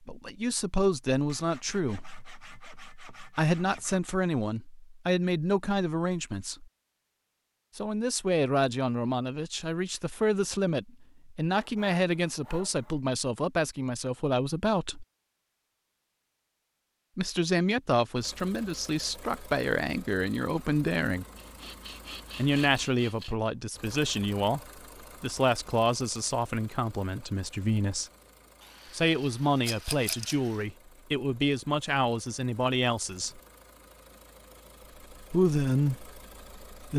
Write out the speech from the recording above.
But what you supposed then was not true. I had not sent for anyone. I had made no kind of arrangements. So in this way, Rodion Romanovich, I reached the furthest limit. In knocking my head against the post, I pulled myself up, asking myself what I was about. Mr. Zamyatov was tremendously struck by your anger and your open daring. And you're naturally of a polite disposition, you all. This last clause is a softening compliment to Mr. Venus. Say it was money, a plate, a jewelry. It would be as much ours as anybody else's. Who then